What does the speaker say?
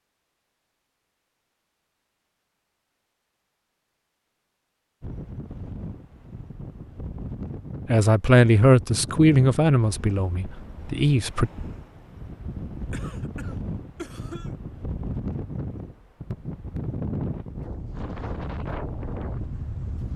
As I plainly heard the squealing of animals below me, the eaves